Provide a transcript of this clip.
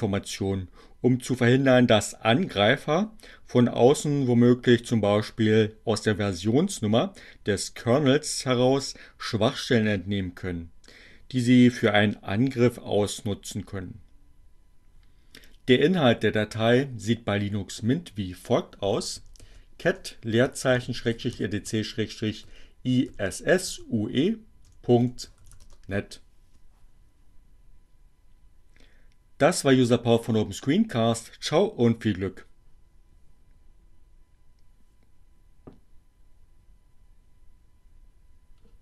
Informationen, um zu verhindern, dass Angreifer von außen womöglich zum Beispiel aus der Versionsnummer des Kernels heraus Schwachstellen entnehmen können, die sie für einen Angriff ausnutzen können. Der Inhalt der Datei sieht bei Linux Mint wie folgt aus: cat_etc/issue.net. Das war User Paul von Open Screencast. Ciao und viel Glück!